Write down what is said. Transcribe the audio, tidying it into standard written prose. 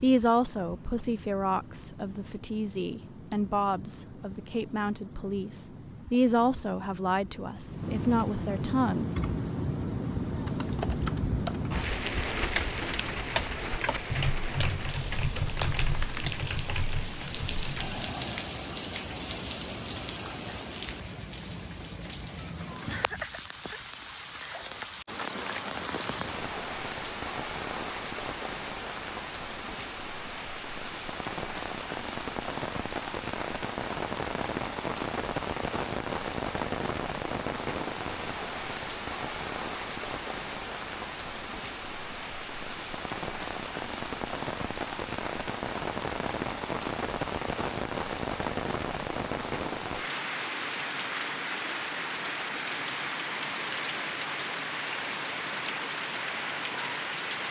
These also, Pussy Ferox of the Fetizi and Bobs of the Cape Mounted Police, these also have lied to us, if not with their tongue.